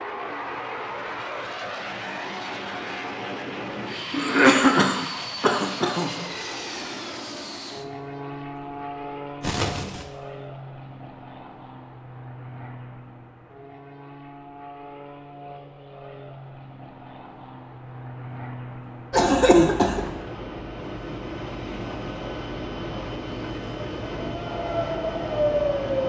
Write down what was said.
(no speech)